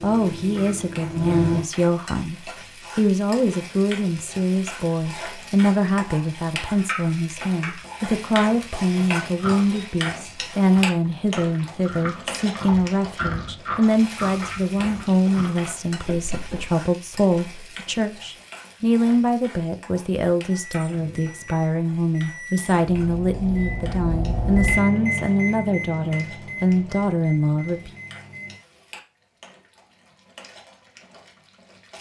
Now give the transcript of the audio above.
Oh, he is a good man, was Johann. He was always a good and serious boy, and never happy without a pencil in his hand. With a cry of pain like a wounded beast, Anna ran hither and thither, seeking a refuge, and then fled to the one home and resting place of the troubled soul, the church. Kneeling by the bed was the eldest daughter of the expiring woman, reciting the litany of the dying, and the sons and another daughter, and the daughter-in-law repeating.